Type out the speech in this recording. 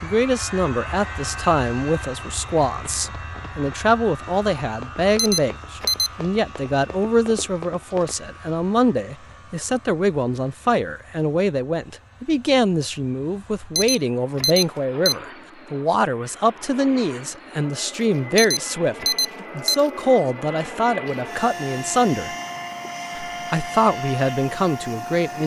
The greatest number at this time with us were squaws, and they traveled with all they had, bag and baggage, and yet they got over this river aforesaid, and on Monday they set their wigwams on fire, and away they went. They began this remove with wading over Banquay River. The water was up to the knees, and the stream very swift, and so cold that I thought it would have cut me in sunder. I thought we had been come to a great